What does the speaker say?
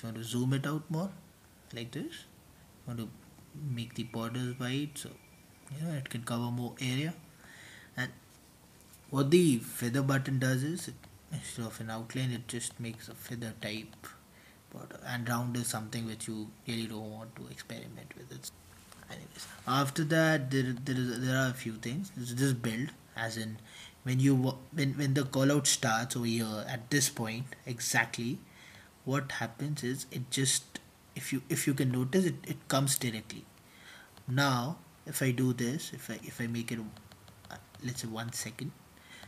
you want to zoom it out more like this, you want to make the borders wide so it can cover more area. And what the feather button does is, instead of an outline, it just makes a feather type border, and round is something which you really don't want to experiment with. Anyways, after that there are a few things. This build, as in when the callout starts over here at this point exactly, what happens is it just, if you can notice, it comes directly. Now if I do this, if I make it let's say 1 second,